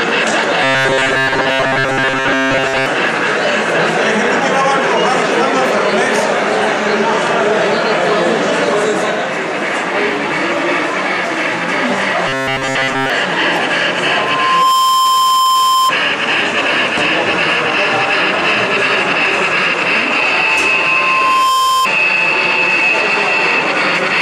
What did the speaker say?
(no speech)